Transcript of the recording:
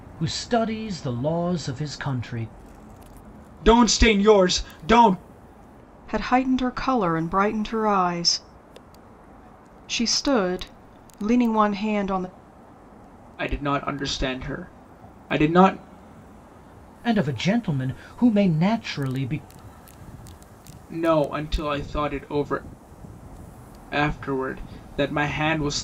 who studies the laws of his country. Don't stain yours, don't! Had heightened her color and brightened her eyes. She stood, leaning one hand on the... I did not understand her. I did not... And of a gentleman who may naturally be... No, until I thought it over afterward, that my hand was